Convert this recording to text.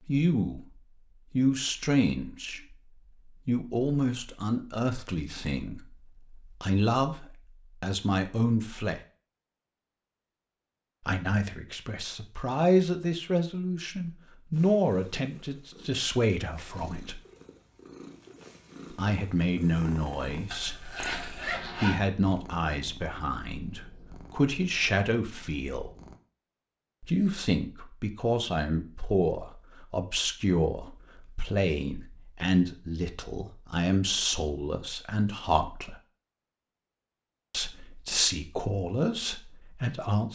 You strange, you almost unearthly thing I love as my own flesh. I neither express surprise at this resolution, nor attempted to dissuade her from it. I had made no noise. He had not eyes behind. Could his shadow feel? Do you think, because I am poor, obscure, plain, and little, I am soulless and heartless? To see callers and answer